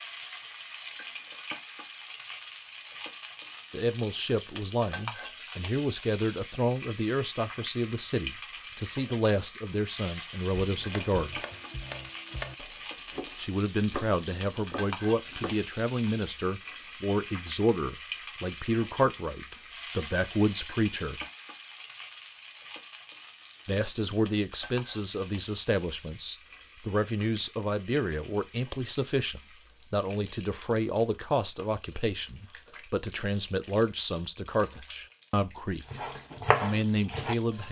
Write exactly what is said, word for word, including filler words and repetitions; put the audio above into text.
The admiral's ship was lying, and here was gathered a throng of the aristocracy of the city to see the last of their sons and relatives of the guard. She would have been proud to have her boy grow up to be a traveling minister or exhorter like Peter Cartwright, the backwoods preacher. Vast as were the expenses of these establishments, the revenues of Iberia were amply sufficient, not only to defray all the cost of occupation, but to transmit large sums to Carthage. Knob Creek, a man named Caleb